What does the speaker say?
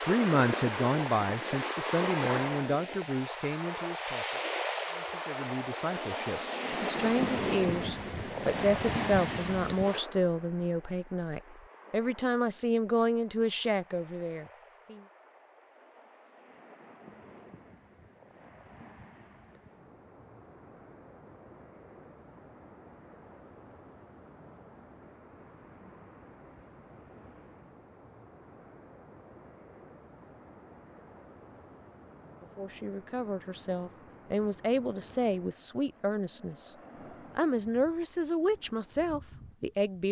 3 months had gone by since the Sunday morning when Dr. Bruce came into his pulpit of the new discipleship. It strained his ears, but death itself was not more still than the opaque night. Every time I see him going into his shack over there, before she recovered herself and was able to say with sweet earnestness, "I'm as nervous as a witch myself." The egg